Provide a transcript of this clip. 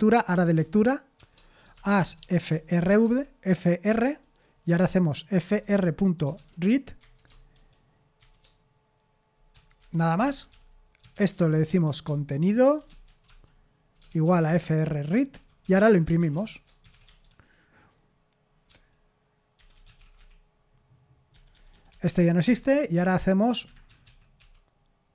lectura, ahora de lectura, as fr, y ahora hacemos fr.read. Nada más. Esto le decimos contenido igual a frread y ahora lo imprimimos. Este ya no existe y ahora hacemos